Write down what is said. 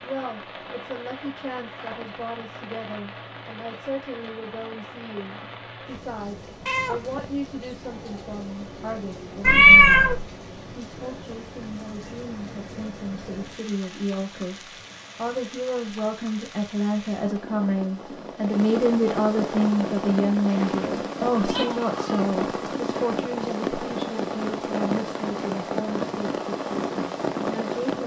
Well, it's a lucky chance that has brought us together, and I certainly will go and see you. Besides, I want you to do something for me. Argus, what do you mean? We told Jason how June had sent him to the city of Iolcus. All the heroes welcomed Atalanta as a comrade, and the maiden did all the things that the young men did. Oh, say not so! Misfortunes have refused her due for a mistake in a former state situation. Now Jason